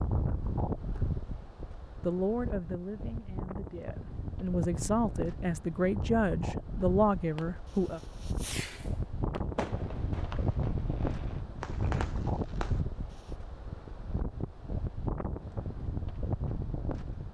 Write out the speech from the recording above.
the Lord of the living and the dead, and was exalted as the great judge, the lawgiver, who